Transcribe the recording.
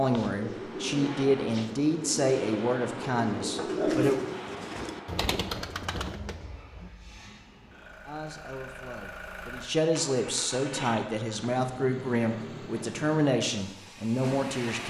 Room, she did indeed say a word of kindness, but it eyes overflowed. But he shut his lips so tight that his mouth grew grim with determination, and no more tears came.